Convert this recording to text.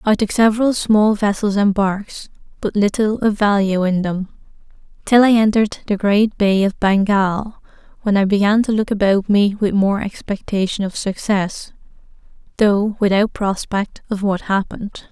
I took several small vessels and barks, but little of value in them, till I entered the great Bay of Bengal, when I began to look about me with more expectation of success, though without prospect of what happened.